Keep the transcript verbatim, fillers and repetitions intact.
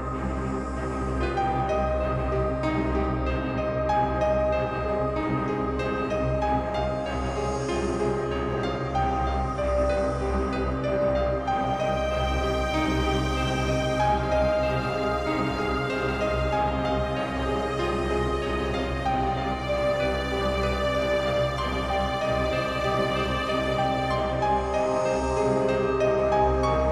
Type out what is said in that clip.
(no speech)